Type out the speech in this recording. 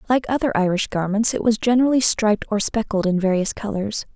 Like other Irish garments, it was generally striped or speckled in various colors.